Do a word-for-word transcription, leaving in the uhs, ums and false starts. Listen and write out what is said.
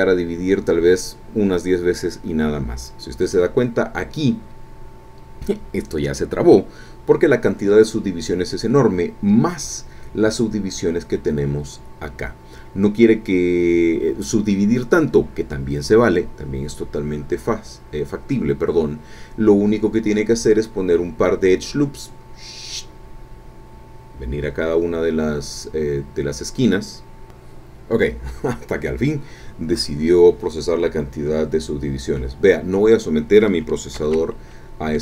a dividir tal vez unas diez veces y nada más. Si usted se da cuenta, aquí esto ya se trabó porque la cantidad de subdivisiones es enorme, más las subdivisiones que tenemos acá. No quiere que subdividir tanto, que también se vale, también es totalmente faz, eh, factible, perdón. Lo único que tiene que hacer es poner un par de edge loops, venir a cada una de las, eh, de las esquinas. Ok, hasta que al fin decidió procesar la cantidad de subdivisiones. Vea, no voy a someter a mi procesador a